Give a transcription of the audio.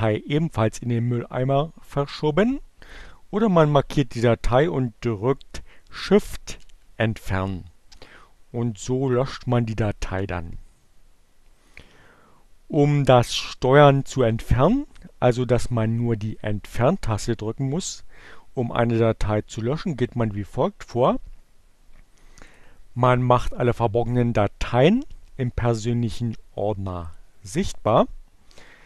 Datei ebenfalls in den Mülleimer verschoben. Oder man markiert die Datei und drückt Shift entfernen. Und so löscht man die Datei dann. Um das Steuern zu entfernen, also dass man nur die Entferntaste drücken muss, um eine Datei zu löschen, geht man wie folgt vor. Man macht alle verborgenen Dateien im persönlichen Ordner sichtbar.